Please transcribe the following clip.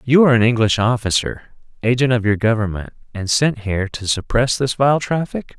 You are an English officer, agent of your government, and sent here to suppress this vile traffic?